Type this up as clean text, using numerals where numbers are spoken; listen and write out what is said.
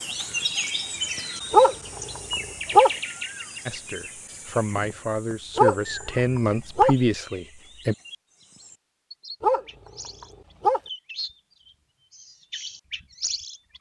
Esther, from my father's service 10 months previously.